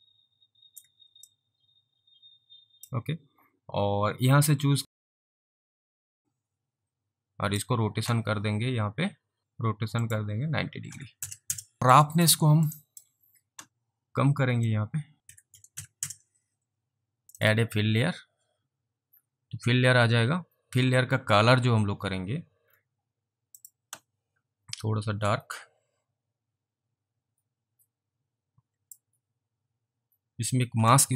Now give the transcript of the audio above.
Okay, और यहाँ से चूज और इसको रोटेशन कर देंगे, यहाँ पे रोटेशन कर देंगे 90 डिग्री। शार्पनेस को हम कम करेंगे, यहाँ पे ऐड ए फिल लेयर, तो फिल लेयर आ जाएगा। फिल लेयर का कलर जो हम लोग करेंगे थोड़ा सा डार्क, इसमें एक मास्क